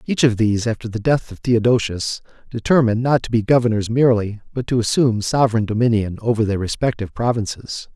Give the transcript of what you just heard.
Each of these, after the death of Theodosius, determined not to be governors merely, but to assume sovereign dominion over their respective provinces.